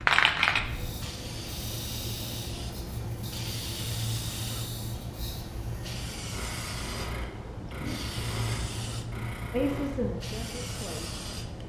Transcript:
Aces in the gentle place.